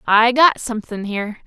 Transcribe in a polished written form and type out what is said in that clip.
I got something here.